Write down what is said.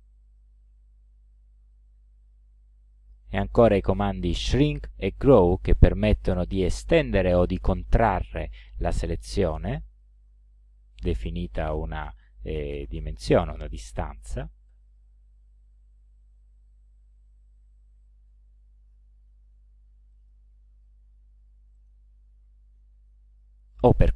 E ancora i comandi shrink e grow che permettono di estendere o di contrarre la selezione, definita una dimensione, una distanza. O per